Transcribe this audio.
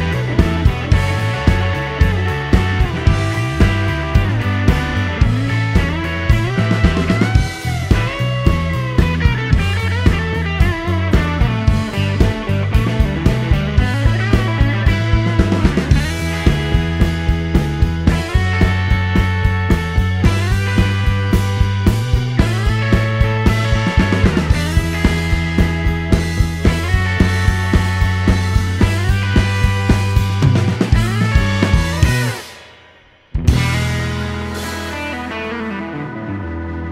(no speech)